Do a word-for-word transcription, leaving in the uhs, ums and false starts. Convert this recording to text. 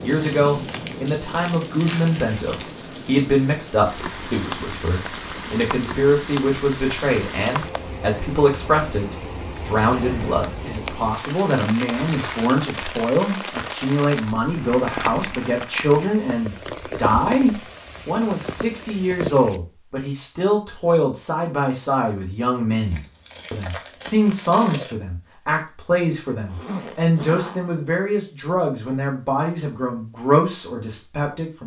Years ago, in the time of Guzman Bento, he had been mixed up, it was whispered, in a conspiracy which was betrayed and, as people expressed it, drowned in blood. Is it possible that a man is born to toil, accumulate money, build a house, beget children, and die? One was sixty years old, but he still toiled side by side with young men, sing songs for them, act plays for them, and dose them with various drugs when their bodies have grown gross or dyspeptic from